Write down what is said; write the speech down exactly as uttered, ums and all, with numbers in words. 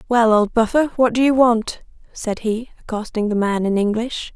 "Well, old buffer, what do you want?" said he, accosting the man in English.